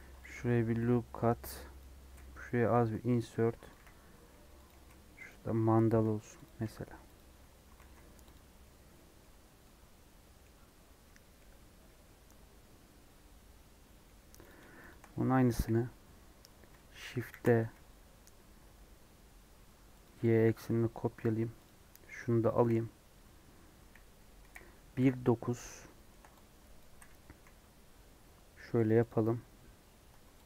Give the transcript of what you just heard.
Şuraya bir loop cut. Şuraya az bir insert. Şurada mandal olsun mesela. Bunun aynısını Shift'te Y eksenini kopyalayayım. Şunu da alayım. 1.9 şöyle yapalım.